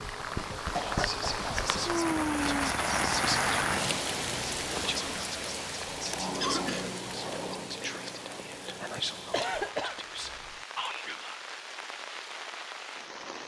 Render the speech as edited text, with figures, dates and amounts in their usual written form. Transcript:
(no speech)